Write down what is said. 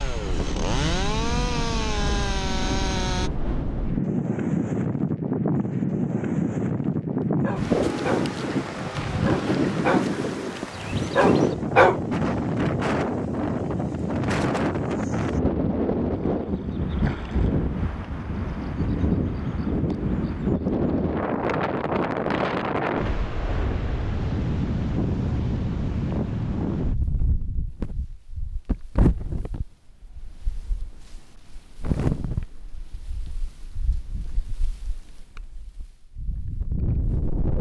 (no speech)